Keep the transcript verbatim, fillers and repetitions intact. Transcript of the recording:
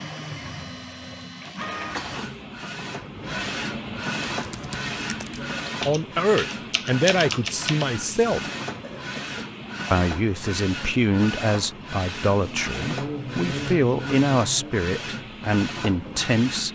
on Earth, and that I could see myself. Our youth is impugned as idolatry. We feel in our spirit an intense